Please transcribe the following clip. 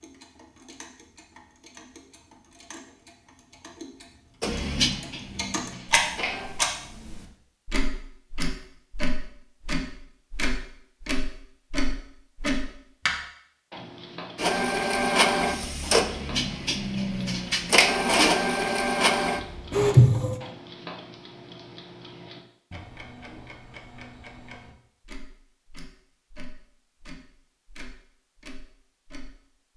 (no speech)